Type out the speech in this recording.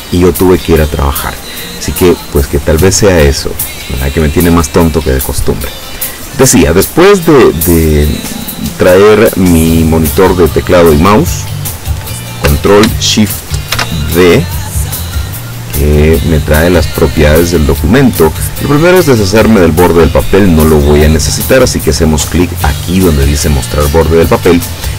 y yo tuve que ir a trabajar. Así que pues que tal vez sea eso, ¿verdad? Que me tiene más tonto que de costumbre. Decía, después de traer mi monitor de teclado y mouse, control shift D, que me trae las propiedades del documento. Lo primero es deshacerme del borde del papel, no lo voy a necesitar, así que hacemos clic aquí donde dice mostrar borde del papel